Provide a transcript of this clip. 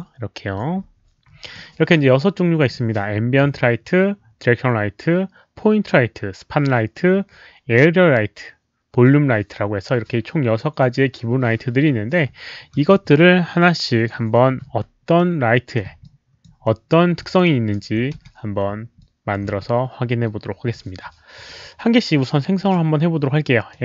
이렇게요. 이렇게 이제 6종류가 있습니다. 앰비언트 라이트, 디렉션 라이트, 포인트 라이트, 스팟 라이트, 에어리어 라이트, 볼륨 라이트라고 해서 이렇게 총 6가지의 기본 라이트들이 있는데, 이것들을 하나씩 한번 어떤 라이트에 어떤 특성이 있는지 한번 만들어서 확인해 보도록 하겠습니다. 한 개씩 우선 생성을 한번 해보도록 할게요.